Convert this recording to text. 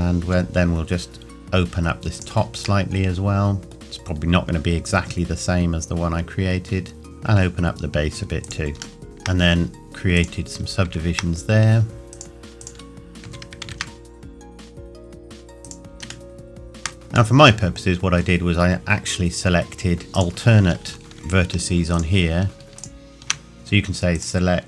And then we'll just open up this top slightly as well. It's probably not going to be exactly the same as the one I created, and open up the base a bit too. And then created some subdivisions there. Now for my purposes, what I did was I actually selected alternate vertices on here. So you can say select